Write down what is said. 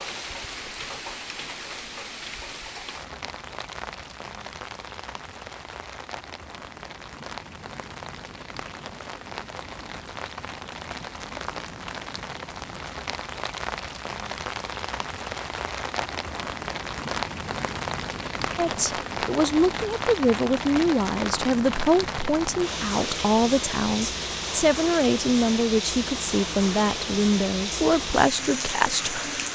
It was looking at the river with new eyes to have the poet pointing out all the towns, 7 or 8 in number, which he could see from that window. Poor plaster cast!